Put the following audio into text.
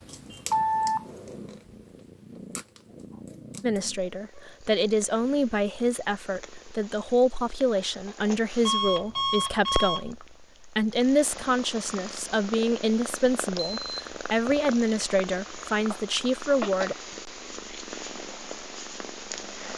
Administrator, that it is only by his effort that the whole population under his rule is kept going. And in this consciousness of being indispensable, every administrator finds the chief reward